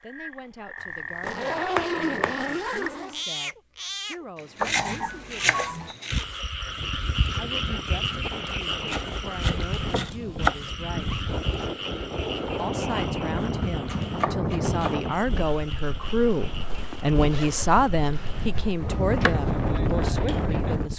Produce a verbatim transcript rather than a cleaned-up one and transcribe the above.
Then they went out to the garden, and the princess said, "Heroes, what race is with us? I will do justice with you, for I know and do what is right." All sides round him, till he saw the Argo and her crew, and when he saw them he came toward them more swiftly than the